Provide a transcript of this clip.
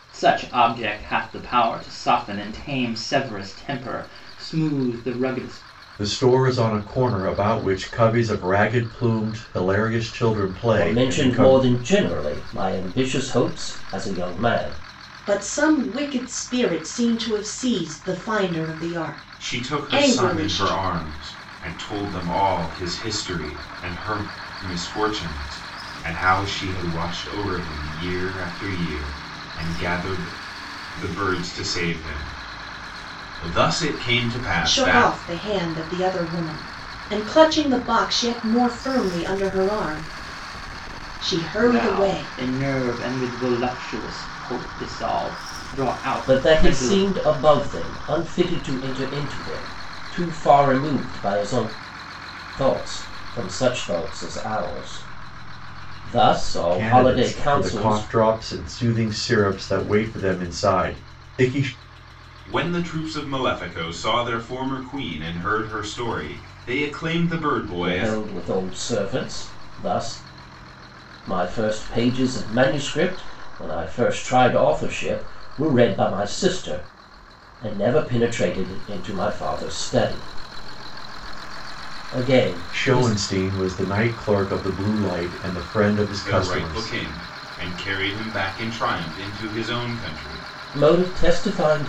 Such object hath the power to soften and tame Severus' temper, smooth the ruggedest. The store is on a corner about which coveys of ragged-plumed, hilarious children play. I mentioned more than generally my ambitious hopes as a young man. But some wicked spirit seemed to have seized the finder of the ark. She took her son in her arms and told them all his history and her misfortunes, and how she had watched over him year after year and gathered the birds to save him. Thus it came to pass shook off the hand of the other woman, and clutching the box yet more firmly under her arm, she hurried away. In nerve and with voluptuous hope dissolved, draw out. But that he seemed above them, unfitted to enter into them, too far removed by his own thoughts from such thoughts as ours. Thus, all holiday counsels, the cough drops and soothing syrups that wait for them inside. When the troops of Malefico saw their former queen and heard her story, they acclaimed the bird boy held with old servants. Thus, my first pages of manuscript, when I first tried authorship, were read by my sister, and never penetrated into my father's study. Again, Schoenstein was the night clerk of the Blue Light and the friend of his customers. The rightful king, and carried him back in triumph into his own country. Motive testifying